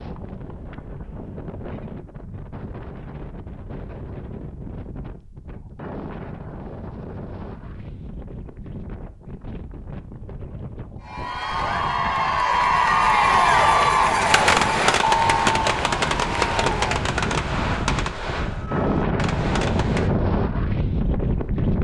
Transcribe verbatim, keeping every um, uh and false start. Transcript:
(no speech)